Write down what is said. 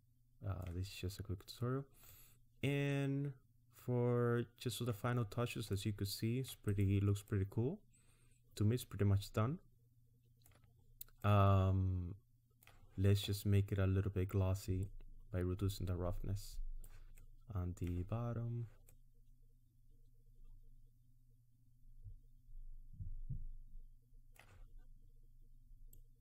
This is just a quick tutorial. And for just the final touches, as you could see, looks pretty cool. To me, it's pretty much done. Let's just make it a little bit glossy by reducing the roughness on the bottom.